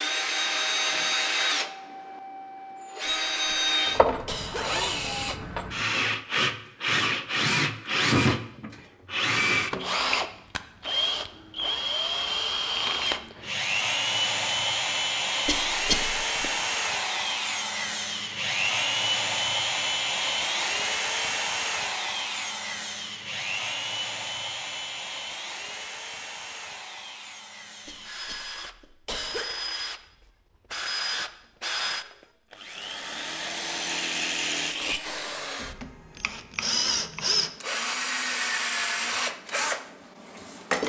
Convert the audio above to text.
(no speech)